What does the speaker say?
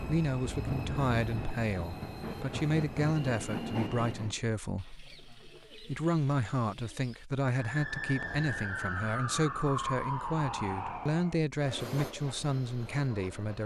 Mina was looking tired and pale, but she made a gallant effort to be bright and cheerful. It wrung my heart to think that I had had to keep anything from her and so caused her inquietude. Learned the address of Mitchell, Sons and Candy from a